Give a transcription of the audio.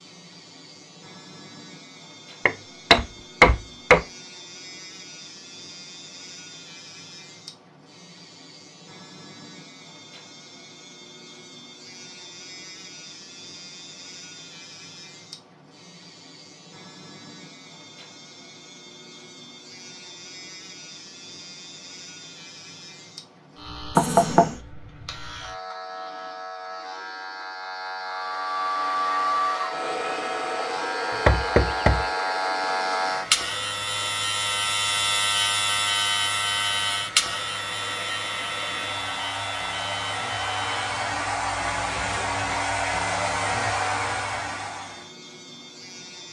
(no speech)